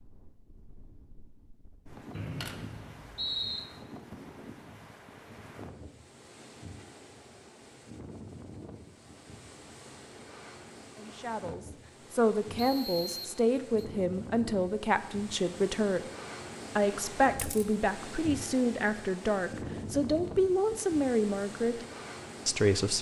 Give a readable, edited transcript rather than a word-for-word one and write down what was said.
Shadows, so the Campbells stayed with him until the captain should return. I expect we'll be back pretty soon after dark, so don't be lonesome, Mary Margaret. Strays of